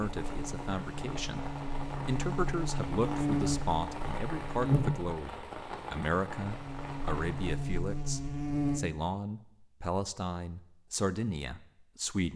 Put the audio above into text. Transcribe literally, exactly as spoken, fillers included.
if it's a fabrication. Interpreters have looked for the spot in every part of the globe: America, Arabia Felix, Ceylon, Palestine, Sardinia, Sweden.